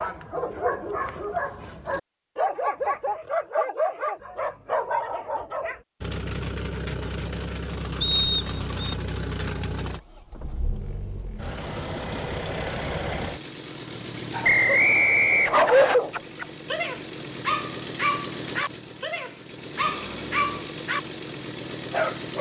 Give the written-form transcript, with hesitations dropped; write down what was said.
(no speech)